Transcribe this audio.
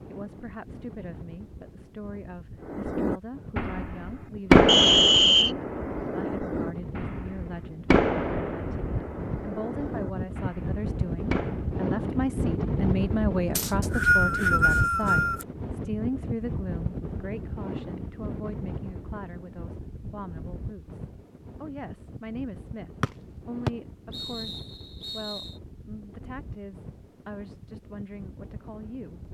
It was perhaps stupid of me, but the story of Miss Trilda, who died young, leaving I had regarded as a mere legend. Emboldened by what I saw the others doing, I left my seat and made my way across the floor to Yoletta's side, stealing through the gloom with great caution to avoid making a clatter with those abominable roots. Oh yes, my name is Smith. Only, of course, well, the tact is, I was just wondering what to call you.